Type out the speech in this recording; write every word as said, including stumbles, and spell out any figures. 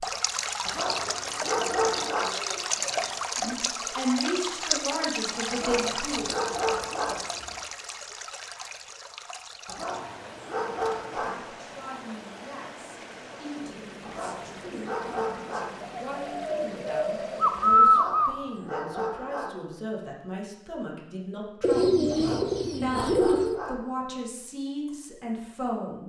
and reached the largest of the big pools. That my stomach did not trouble. Now the water seethes and foams.